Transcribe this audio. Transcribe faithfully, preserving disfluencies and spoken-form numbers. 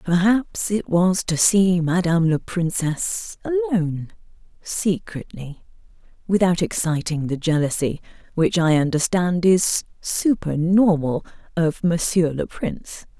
Perhaps it was to see Madame la Princesse alone, secretly, without exciting the jealousy, which I understand is supernormal, of Monsieur le Prince.